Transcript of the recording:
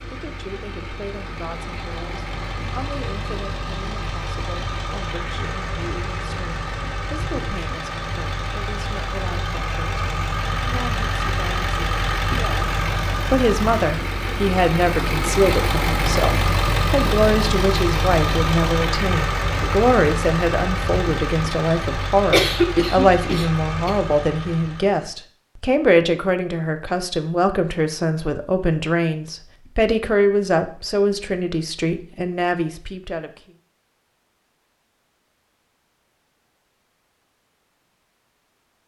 Look at Jude, they could play like gods and heroes. Only infinite, only impossible, all virtue and beauty and strength. Physical pain is comfort, at least without comfort. Now makes you balance it. Yes. But his mother, he had never concealed it from himself, had glories to which his wife would never attain. Glories that had unfolded against a life of horror, a life even more horrible than he had guessed. Cambridge, according to her custom, welcomed her sons with open drains. Petty Curry was up, so was Trinity Street, and navvies peeped out of Key.